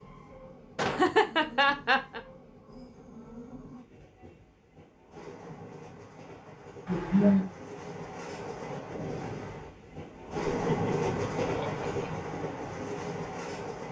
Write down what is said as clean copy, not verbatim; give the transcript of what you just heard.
(no speech)